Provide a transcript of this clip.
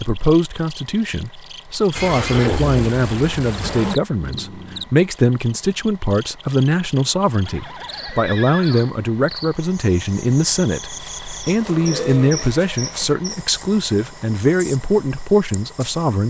The proposed Constitution, so far from implying an abolition of the state governments, makes them constituent parts of the national sovereignty by allowing them a direct representation in the Senate, and leaves in their possession certain exclusive and very important portions of sovereign